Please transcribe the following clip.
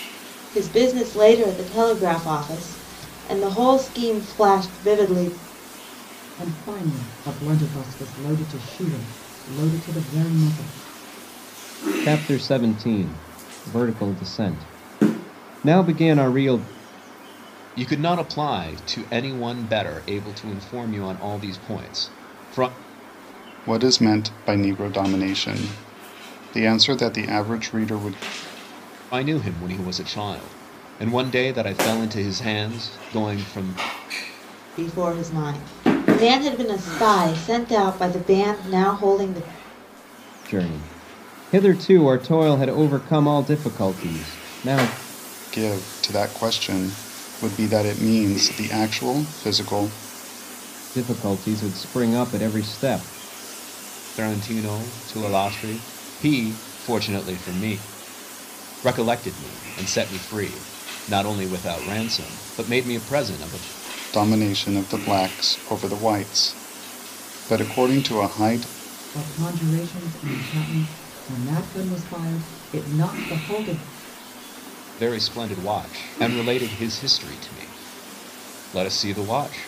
his business later at the telegraph office, and the whole scheme flashed vividly. And finally, a blunderbuss was loaded to shoot him, loaded to the very muzzle. Chapter 17. Vertical Descent. Now began our real... You could not apply to anyone better able to inform you on all these points. What is meant by Negro domination? The answer that the average reader would... I knew him when he was a child, and one day that I fell into his hands, going from... Before his mind. The man had been a spy sent out by the band now holding the... Journey. Hitherto our toil had overcome all difficulties. Now... Give to that question would be that it means the actual, physical... Difficulties would spring up at every step. Tarantino, Tulalastri, he, fortunately for me, recollected me and set me free, not only without ransom, but made me a present of it. Domination of the blacks over the whites. But according to a height of conjurations and enchantments, when that gun was fired, it knocked the whole... Very splendid watch, and related his history to me. Let us see the watch.